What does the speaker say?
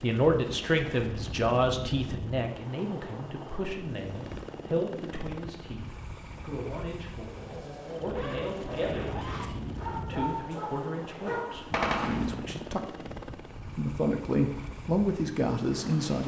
The inordinate strength of his jaws, teeth, and neck enabled him to push a nail held between his teeth through a 1-inch hole, or to nail together with his teeth 2 3/4-inch holes. Which he tucked methodically, along with his garters, inside